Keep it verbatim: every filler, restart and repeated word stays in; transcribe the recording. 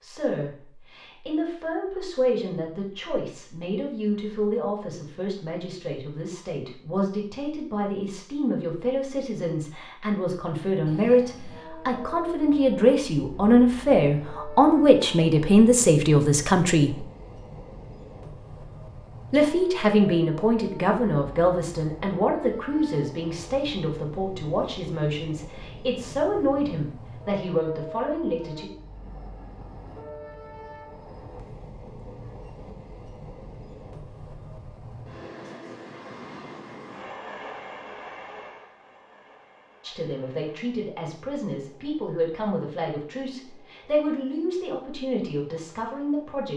Sir, in the firm persuasion that the choice made of you to fill the office of First Magistrate of this state was dictated by the esteem of your fellow citizens and was conferred on merit, I confidently address you on an affair on which may depend the safety of this country. Lafitte having been appointed Governor of Galveston and one of the cruisers being stationed off the port to watch his motions, it so annoyed him that he wrote the following letter to to them. If they treated as prisoners people who had come with a flag of truce, they would lose the opportunity of discovering the project